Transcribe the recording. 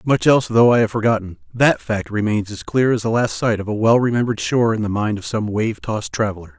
Much else, though, I have forgotten. That fact remains as clear as the last sight of a well-remembered shore in the mind of some wave-tossed traveler.